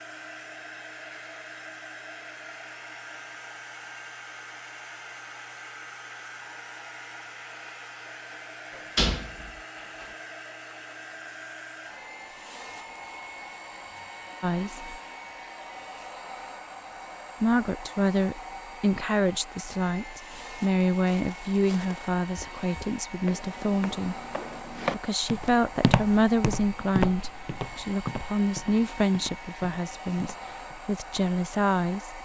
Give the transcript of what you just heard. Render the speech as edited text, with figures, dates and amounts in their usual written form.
Margaret rather encouraged the slight, merry way of viewing her father's acquaintance with Mr. Thornton, because she felt that her mother was inclined to look upon this new friendship of her husband's with jealous eyes.